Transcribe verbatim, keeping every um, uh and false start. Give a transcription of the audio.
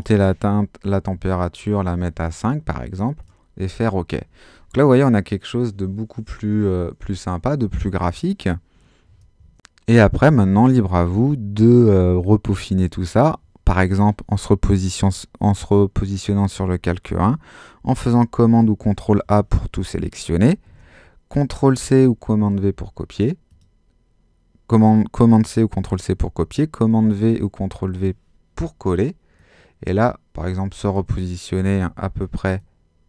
la, teinte, la température, la mettre à cinq par exemple, et faire OK. Donc là, vous voyez, on a quelque chose de beaucoup plus, euh, plus sympa, de plus graphique. Et après, maintenant, libre à vous de euh, repeaufiner tout ça. Par exemple, en se, reposition, en se repositionnant sur le calque un, en faisant commande ou contrôle A pour tout sélectionner, contrôle C ou commande V pour copier, commande, commande C ou contrôle C pour copier, commande V ou contrôle V pour coller. Et là, par exemple, se repositionner à peu près